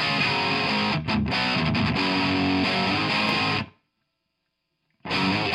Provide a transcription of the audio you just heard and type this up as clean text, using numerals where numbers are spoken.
(no speech)